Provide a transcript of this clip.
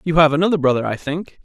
You have another brother, I think.